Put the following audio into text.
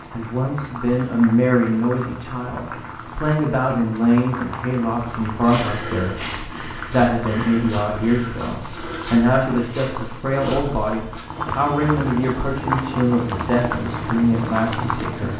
had once been a merry, noisy child, playing about in lanes and haylofts and farmhouses. That had been 80-odd years ago, and now she was just a frail old body, cowering under the approaching chill of the death that was coming at last to take her.